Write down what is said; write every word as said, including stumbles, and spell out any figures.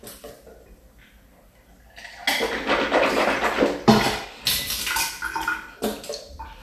(no speech)